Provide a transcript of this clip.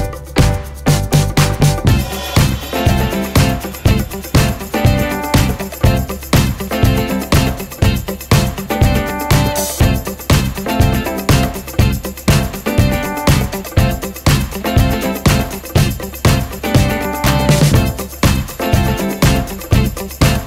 (no speech)